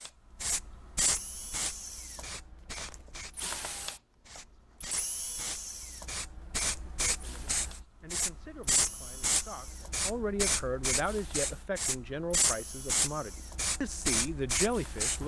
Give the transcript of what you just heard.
And a considerable decline in stocks already occurred without as yet affecting general prices of commodities. To see the jellyfish